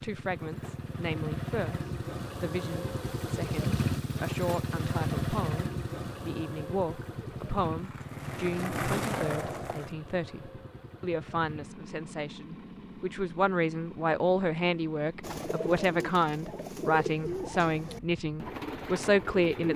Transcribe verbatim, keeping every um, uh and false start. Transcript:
Two fragments, namely first, The Vision, second, a short untitled poem, The Evening Walk, a poem, June twenty-third, eighteen thirty. A fineness of sensation, which was one reason why all her handiwork, of whatever kind, writing, sewing, knitting, was so clear in its